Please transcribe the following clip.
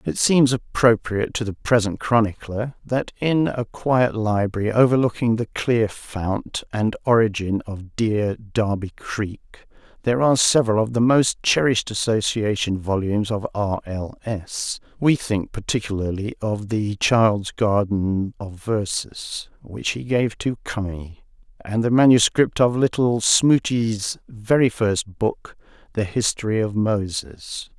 It seems appropriate to the present chronicler that in a quiet library overlooking the clear fount and origin of dear Derby Creek, there are several of the most cherished association volumes of RLS. We think particularly of the Child's Garden of Verses, which he gave to Camille, and the manuscript of little Smooty's very first book, The History of Moses.